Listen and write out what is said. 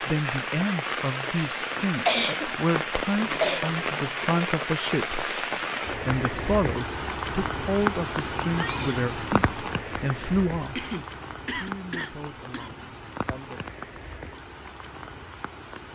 Then the ends of these strings were tied onto the front of the ship, and the swallows took hold of the strings with their feet and flew off, pulling the boat along.